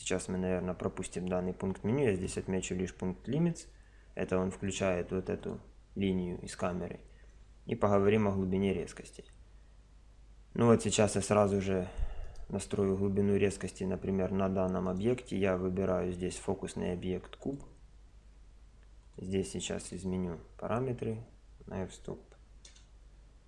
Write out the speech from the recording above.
Сейчас мы, наверное, пропустим данный пункт меню. Я здесь отмечу лишь пункт Limits. Это он включает вот эту линию из камеры. И поговорим о глубине резкости. Ну вот сейчас я сразу же настрою глубину резкости, например, на данном объекте. Я выбираю здесь фокусный объект куб. Здесь сейчас изменю параметры на f-stop.